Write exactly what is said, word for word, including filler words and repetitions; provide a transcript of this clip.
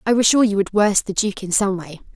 I was sure you would worst the Duke in some way.